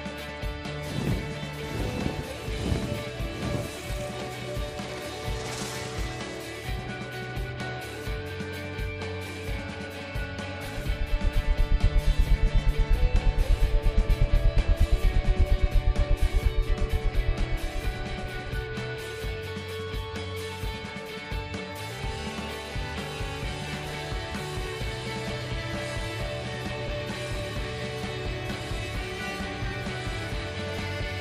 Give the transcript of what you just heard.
(no speech)